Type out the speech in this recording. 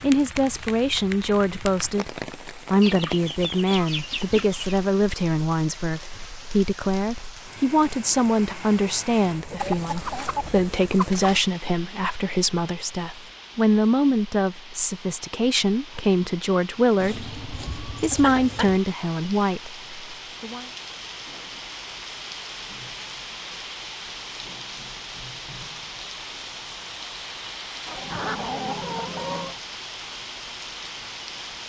In his desperation, George boasted. "I'm going to be a big man, the biggest that ever lived here in Winesburg," he declared. He wanted someone to understand the feeling that had taken possession of him after his mother's death. When the moment of sophistication came to George Willard, his mind turned to Helen White.